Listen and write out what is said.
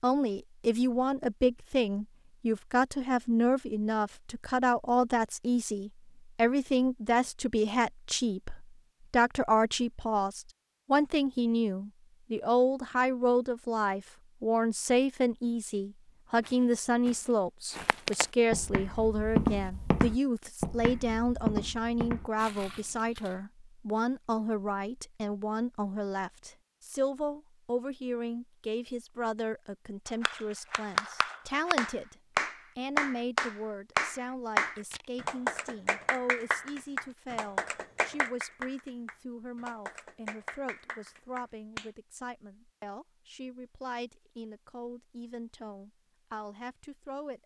Only, if you want a big thing, you've got to have nerve enough to cut out all that's easy, everything that's to be had cheap." Dr. Archie paused. One thing he knew, the old high road of life, worn safe and easy, hugging the sunny slopes, would scarcely hold her again. The youths lay down on the shining gravel beside her, one on her right and one on her left. Silvo, overhearing, gave his brother a contemptuous glance. "Talented!" Anna made the word sound like escaping steam. "Oh, it's easy to fail." She was breathing through her mouth, and her throat was throbbing with excitement. "Well," she replied in a cold, even tone, "I'll have to throw it